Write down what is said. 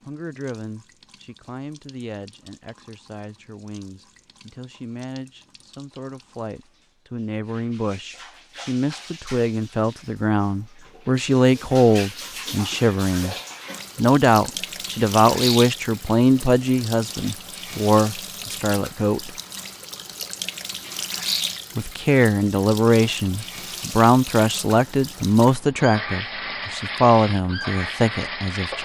Hunger-driven, she climbed to the edge and exercised her wings until she managed some sort of flight to a neighboring bush. She missed the twig and fell to the ground, where she lay cold and shivering. No doubt, she devoutly wished her plain, pudgy husband wore a scarlet coat. With care and deliberation, the brown thrush selected the most attractive, and she followed him through the thicket as if